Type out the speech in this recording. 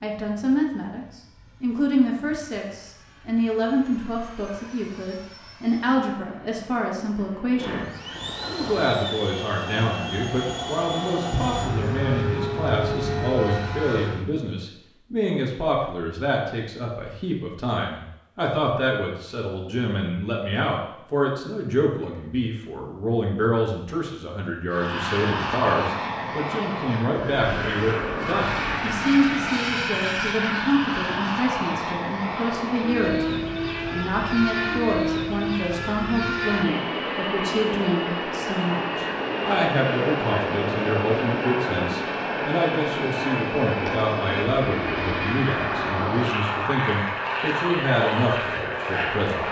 I've done some mathematics, including the first 6 and the 11th and 12th books of Euclid, and algebra as far as simple equations. I'm glad the boys aren't down on you, but while the most popular man in his class is always a failure in business, being as popular as that takes up a heap of time. I thought that would settle Jim and let me out, for it's no joke lugging beef or rolling barrels and tierces 100 yards or so to the cars, but Jim came right back at me with done. He seems to see his way to living comfortably in Christminster in the course of a year or two, and knocking at the doors of one of those strongholds of learning of which he had dreamed so much. I have every confidence in your ultimate good sense, and I guess you'll see the point without my elaborately giving you guys my reasons for thinking that you've had enough of it for the present.